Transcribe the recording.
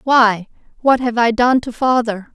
Why, what have I done to father?